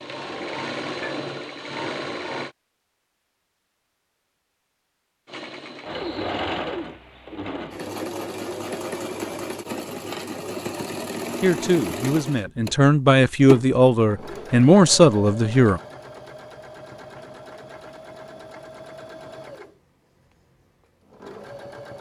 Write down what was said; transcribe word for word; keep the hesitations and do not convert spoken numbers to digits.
Here too, he was met and turned by a few of the older and more subtle of the Huron.